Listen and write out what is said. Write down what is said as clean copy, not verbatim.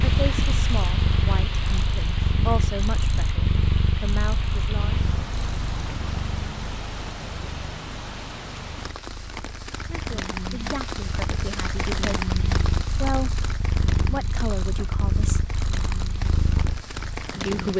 Her face was small, white and pink, also much freckled. Her mouth was large. Perfect. Exactly perfectly happy because, well, what color would you call this? You who